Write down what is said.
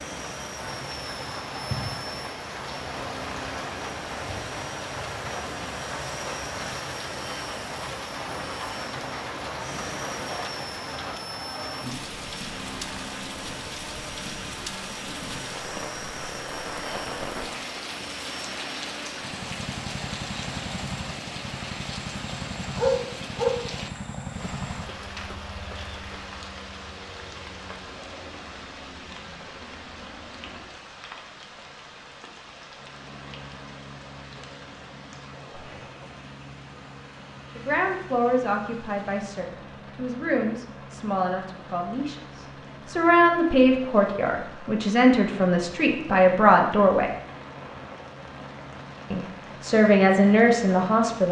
The ground floor is occupied by servants, whose rooms, small enough to be called niches, surround the paved courtyard, which is entered from the street by a broad doorway. Serving as a nurse in the hospital,